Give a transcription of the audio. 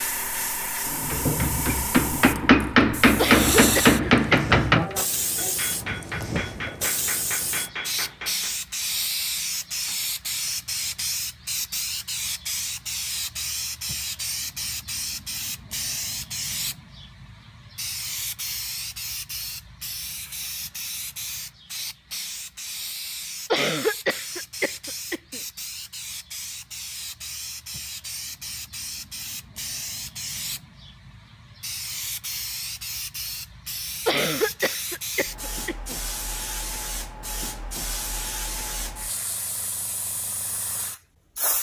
(no speech)